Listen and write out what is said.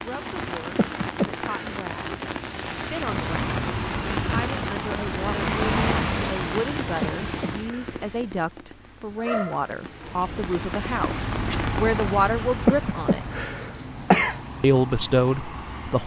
Rub the wood with a cotton rag, spit on the rag, and hide it under a water moving a wooden gutter used as a duct for rainwater off the roof of a house, where the water will drip on it. Bestowed, the